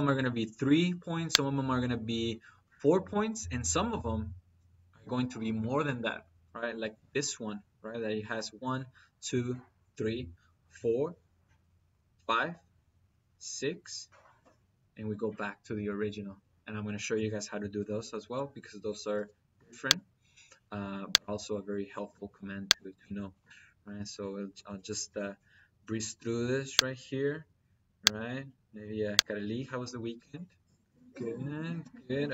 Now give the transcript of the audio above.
are going to be 3 points, some of them are going to be 4 points, and some of them are going to be more than that, right? Like this one, right? That it has 1, 2, 3, 4, 5, 6, and we go back to the original. And I'm going to show you guys how to do those as well, because those are different, but also a very helpful command to know, right? So I'll just breeze through this right here, right? Maybe Kareli, how was the weekend? Good, good.